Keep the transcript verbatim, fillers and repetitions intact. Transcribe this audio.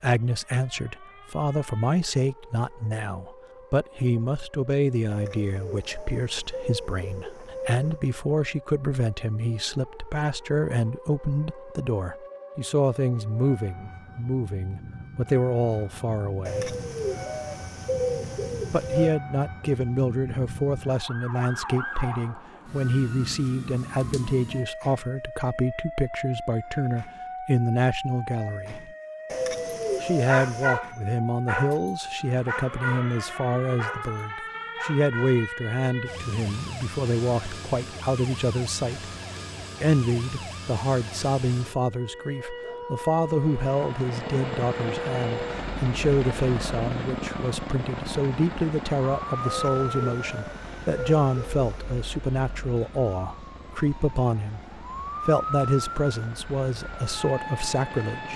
Agnes answered, "Father, for my sake, not now." But he must obey the idea which pierced his brain, and before she could prevent him, he slipped past her and opened the door. He saw things moving, moving, but they were all far away. But he had not given Mildred her fourth lesson in landscape painting when he received an advantageous offer to copy two pictures by Turner in the National Gallery. She had walked with him on the hills, she had accompanied him as far as the Berg. She had waved her hand to him before they walked quite out of each other's sight. Envied the hard-sobbing father's grief, the father who held his dead daughter's hand and showed a face on which was printed so deeply the terror of the soul's emotion that John felt a supernatural awe creep upon him, felt that his presence was a sort of sacrilege.